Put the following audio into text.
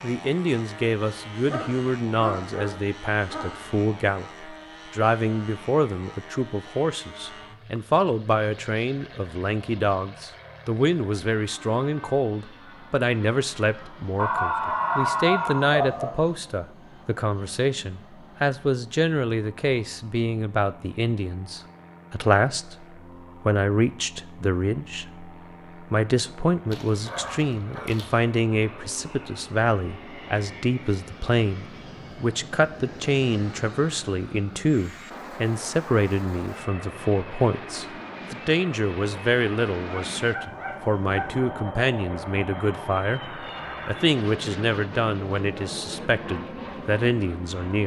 The Indians gave us good-humored nods as they passed at full gallop, driving before them a troop of horses, and followed by a train of lanky dogs. The wind was very strong and cold, but I never slept more comfortably. We stayed the night at the posta. The conversation, as was generally the case, being about the Indians. At last, when I reached the ridge, my disappointment was extreme in finding a precipitous valley as deep as the plain, which cut the chain transversely in two and separated me from the 4 points. The danger was very little was certain, for my 2 companions made a good fire, a thing which is never done when it is suspected that Indians are near.